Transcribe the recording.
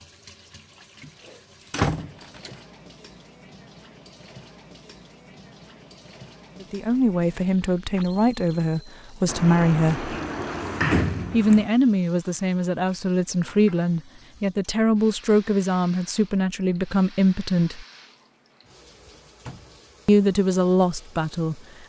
The only way for him to obtain a right over her was to marry her. Even the enemy was the same as at Austerlitz and Friedland, yet the terrible stroke of his arm had supernaturally become impotent. He knew that it was a lost battle,